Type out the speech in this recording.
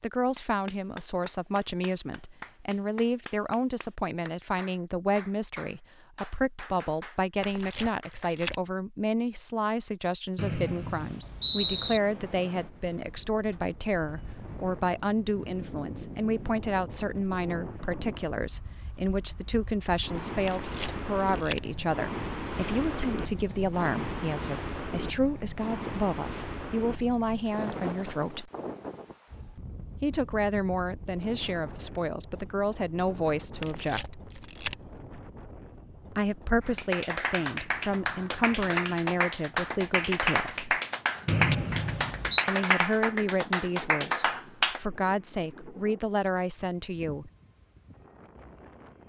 The girls found him a source of much amusement, and relieved their own disappointment at finding the Wegg mystery a pricked bubble by getting McNutt excited over many sly suggestions of hidden crimes. We declared that they had been extorted by terror or by undue influence, and we pointed out certain minor particulars in which the two confessions failed to corroborate each other. "If you attempt to give the alarm," he answered, "as true as God's above us, you will feel my hand on your throat." He took rather more than his share of the spoils, but the girls had no voice to object. I have purposely abstained from encumbering my narrative with legal details. And he had hurriedly written these words: "For God's sake, read the letter I send to you.